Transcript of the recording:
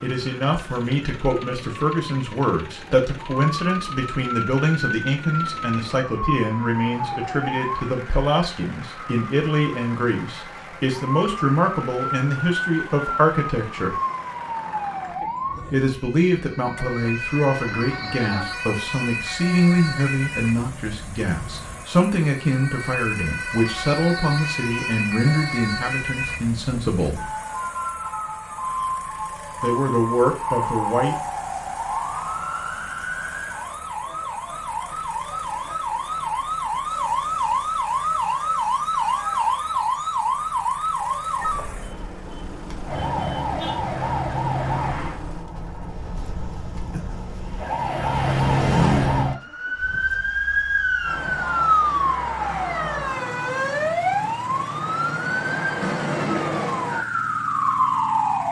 It is enough for me to quote Mr. Ferguson's words, that the coincidence between the buildings of the Incans and the Cyclopean remains attributed to the Pelasgians in Italy and Greece, is the most remarkable in the history of architecture. It is believed that Mount Pelée threw off a great gasp of some exceedingly heavy and noxious gas, something akin to fire damp, which settled upon the city and rendered the inhabitants insensible. They were the work of the white